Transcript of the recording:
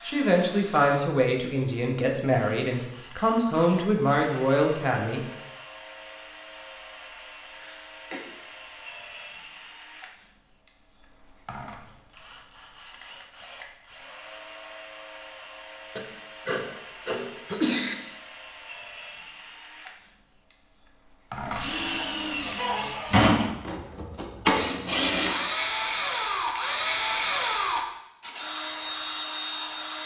She eventually finds her way to India and gets married and comes home to admire the Royal Academy.